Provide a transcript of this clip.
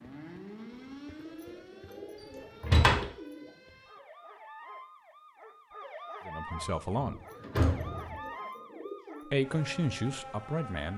Himself alone. A conscientious, upright man